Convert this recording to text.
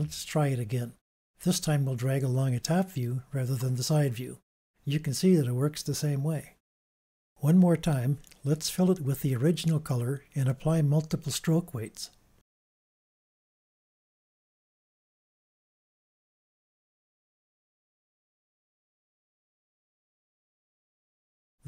Let's try it again. This time we'll drag along a top view rather than the side view. You can see that it works the same way. One more time, let's fill it with the original color and apply multiple stroke weights.